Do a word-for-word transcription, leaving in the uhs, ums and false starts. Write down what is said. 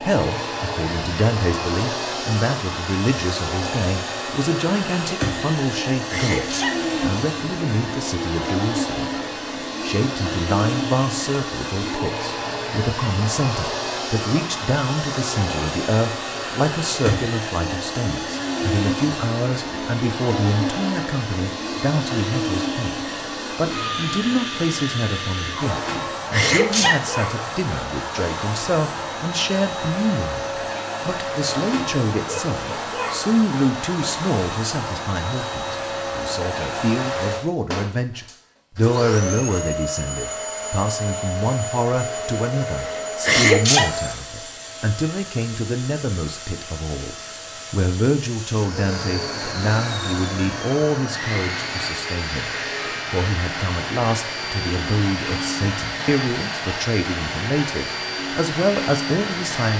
Hell, according to Dante's belief, and that of the religious of his day, was a gigantic funnel-shaped gulf directly beneath the city of Jerusalem, shaped into nine vast circles or pits, with a common center that reached down to the center of the earth like a circular flight of stairs, and in a few hours, and before the entire company, Dante met his fate. But he did not place his head upon the hill until he had sat at dinner with Drake himself and shared communion. But the slave trade itself soon grew too small to satisfy Hawkins, who sought a field for broader adventure. Lower and lower they descended, passing from one horror to another, still more terrible, until they came to the nethermost pit of all, where Virgil told Dante now he would need all his courage to sustain him, for he had come at last to the abode of Satan. Materials for trading with the native, as well as all the science